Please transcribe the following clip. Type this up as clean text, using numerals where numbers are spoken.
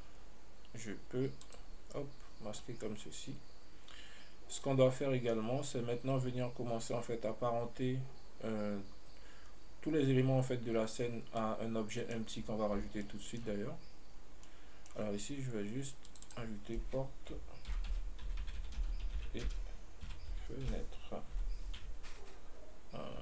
je peux masquer comme ceci. Ce qu'on doit faire également, c'est maintenant venir commencer en fait à apparenter tous les éléments en fait de la scène à un objet empty qu'on va rajouter tout de suite d'ailleurs. Alors ici je vais juste ajouter porte et fenêtre.